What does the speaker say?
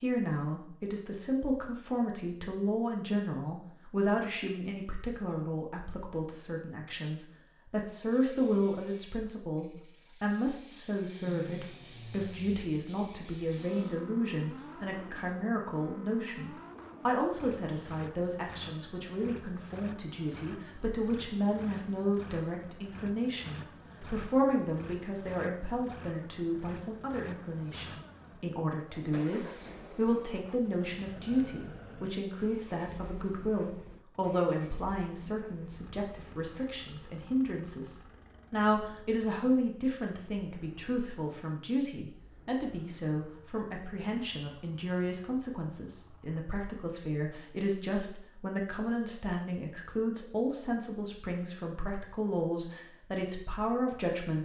Here now, it is the simple conformity to law in general, without assuming any particular law applicable to certain actions, that serves the will as its principle, and must so serve it if duty is not to be a vain delusion and a chimerical notion. I also set aside those actions which really conform to duty, but to which men have no direct inclination, performing them because they are impelled thereto by some other inclination. In order to do this, we will take the notion of duty, which includes that of a good will, although implying certain subjective restrictions and hindrances. Now, it is a wholly different thing to be truthful from duty, and to be so from apprehension of injurious consequences. In the practical sphere, it is just when the common understanding excludes all sensible springs from practical laws that its power of judgment